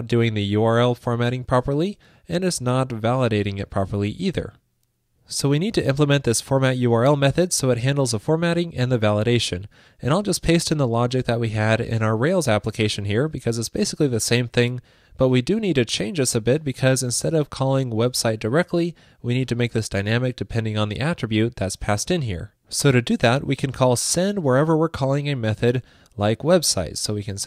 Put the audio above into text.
doing the URL formatting properly, and it's not validating it properly either. So we need to implement this format URL method so it handles the formatting and the validation. And I'll just paste in the logic that we had in our Rails application here because it's basically the same thing, but we do need to change this a bit because instead of calling website directly, we need to make this dynamic depending on the attribute that's passed in here. So to do that, we can call send wherever we're calling a method like website. So we can